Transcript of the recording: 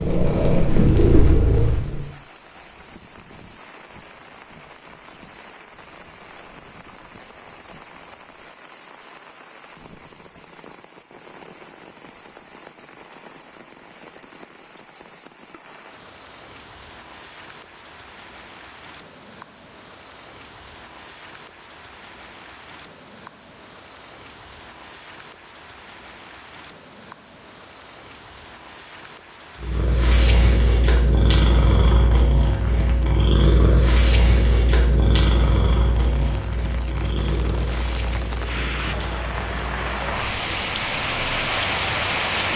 (no speech)